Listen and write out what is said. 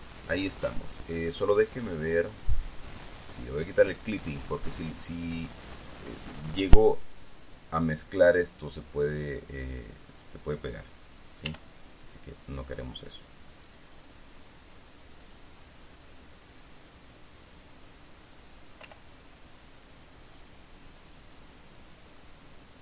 Ahí estamos. Solo déjeme ver. Sí, voy a quitar el clipping porque si llego a mezclar esto se puede pegar, ¿sí? Así que no queremos eso.